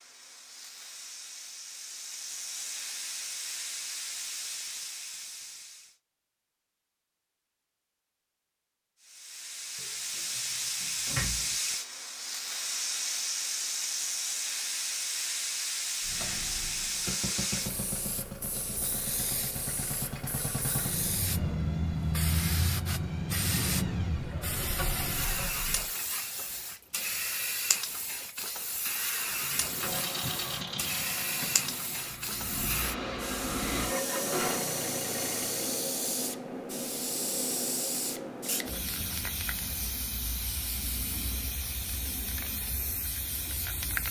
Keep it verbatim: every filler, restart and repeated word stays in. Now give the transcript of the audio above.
(no speech)